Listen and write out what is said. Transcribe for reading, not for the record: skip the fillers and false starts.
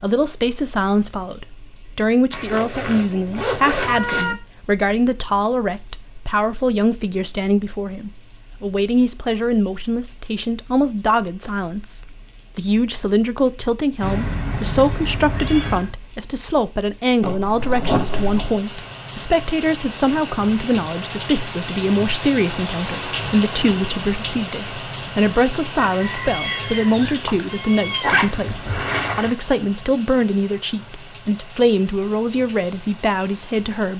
A little space of silence followed, during which the Earl sat musingly, half absently, regarding the tall, erect, powerful young figure standing before him, awaiting his pleasure in motionless, patient, almost dogged silence. The huge cylindrical tilting helm was so constructed in front as to slope at an angle in all directions to one point. The spectators had somehow come to the knowledge that this was to be a more serious encounter than the two which had preceded it, and a breathless silence fell for the moment or two that the knight stood in place. A lot of excitement still burned in either cheek, and it flamed to a rosier red as he bowed his head to Herb